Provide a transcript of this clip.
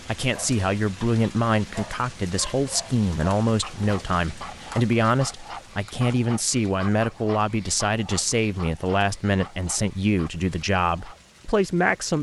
I can't see how your brilliant mind concocted this whole scheme in almost no time. And to be honest, I can't even see why Medical Lobby decided to save me at the last minute and sent you to do the job. Place Max some